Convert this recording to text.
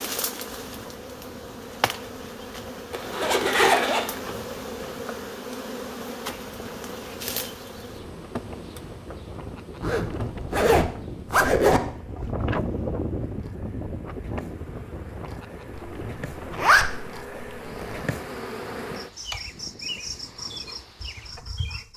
(no speech)